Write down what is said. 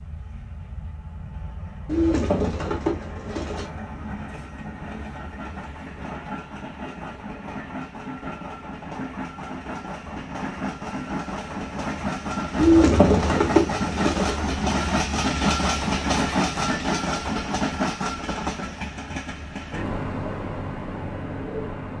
(no speech)